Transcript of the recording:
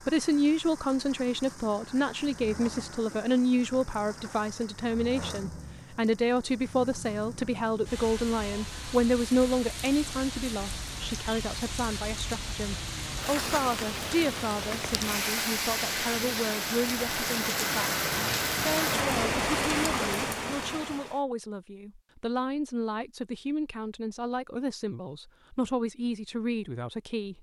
But this unusual concentration of thought naturally gave Mrs. Tulliver an unusual power of device and determination, and a day or two before the sale, to be held at the Golden Lion, when there was no longer any time to be lost, she carried out her plan by a stratagem. "Oh, father, dear father," said Maggie, who thought that terrible word really represented the fact. "Fair child, because we love you, your children will always love you. The lines and lights of the human countenance are like other symbols, not always easy to read without a key.